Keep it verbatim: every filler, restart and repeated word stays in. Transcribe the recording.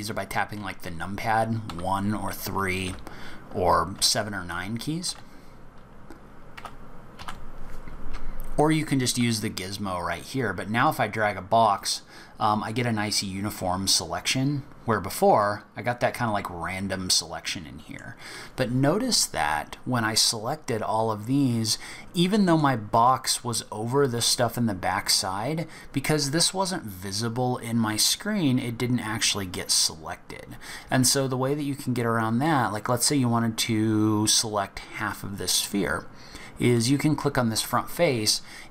These are by tapping like the numpad, one or three or seven or nine keys. Or you can just use the gizmo right here. But now if I drag a box, um, I get a nice uniform selection, where before I got that kind of like random selection in here. But notice that when I selected all of these, even though my box was over this stuff in the back side, because this wasn't visible in my screen, it didn't actually get selected. And so the way that you can get around that, like let's say you wanted to select half of this sphere, is you can click on this front face